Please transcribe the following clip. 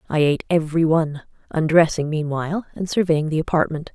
I ate every one, undressing meanwhile and surveying the apartment.